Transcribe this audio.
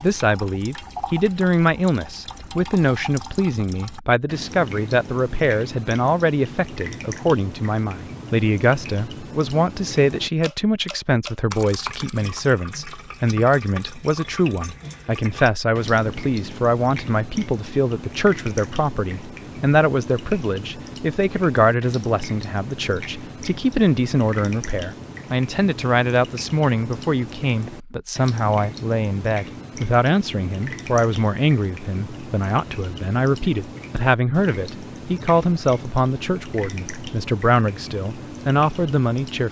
This, I believe, he did during my illness, with the notion of pleasing me by the discovery that the repairs had been already effected according to my mind. Lady Augusta was wont to say that she had too much expense with her boys to keep many servants, and the argument was a true one. I confess I was rather pleased, for I wanted my people to feel that the church was their property, and that it was their privilege, if they could regard it as a blessing to have the church, to keep it in decent order and repair. I intended to write it out this morning before you came, but somehow I lay in bed. Without answering him, for I was more angry with him than I ought to have been, I repeated that having heard of it, he called himself upon the churchwarden, Mr. Brownrigg still, and offered the money cheerfully.